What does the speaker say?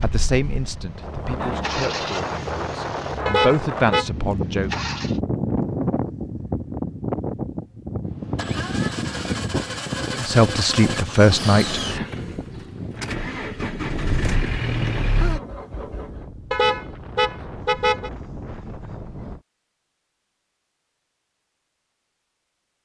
At the same instant, the people's church doorbell rose, and both advanced upon Job. Himself to sleep the first night.